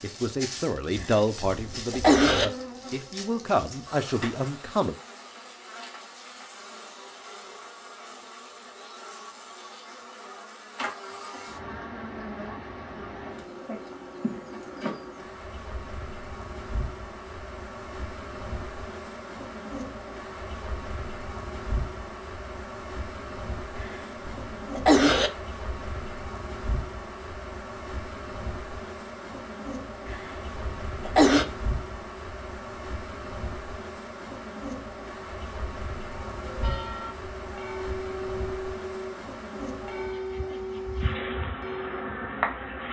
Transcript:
It was a thoroughly dull party from the beginning, but if you will come, I shall be uncommon.